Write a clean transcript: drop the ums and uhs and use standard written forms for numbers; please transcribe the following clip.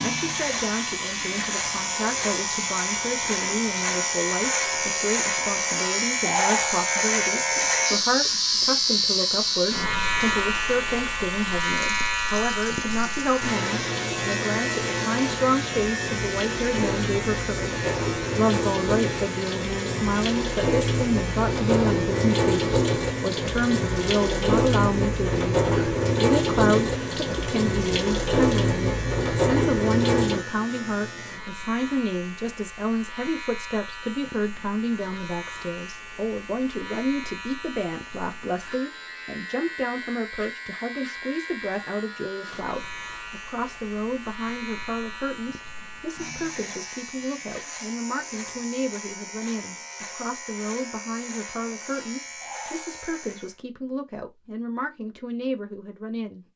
As she sat down to enter into the contract that was to bind her to a new and wonderful life, with great responsibilities and large possibilities, her heart, accustomed to look upward, sent a whisper of thanksgiving heavenward. However, it could not be helped now, and a glance at the kind, strong face of the white-haired man gave her courage. "Love's all right," said the old man, smiling, "but this thing has got to be on a business basis, or the terms of the will not allow me to agree to it." Julia Cloud took Mackenzie in, tremblingly. A sense of wonder in her pounding heart, and signed her name, just as Ellen's heavy footsteps could be heard pounding down the back stairs. "Oh, we're going to run you to beat the band," laughed Leslie, and jumped down from her perch to hug and squeeze the breath out of Julia Cloud. Across the road, behind her parlor curtains, Mrs. Perkins was keeping lookout, and remarking to a neighbor who had run in. Across the road, behind her parlor curtains, Mrs. Perkins was keeping lookout, and remarking to a neighbor who had run in.